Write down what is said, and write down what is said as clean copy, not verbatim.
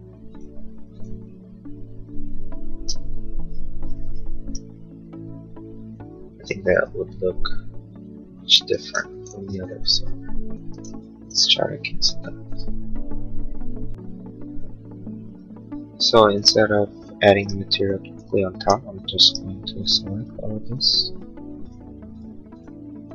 I think that would look much different from the other, so let's try to cancel that. So instead of adding the material directly on top, I'm just going to select all of this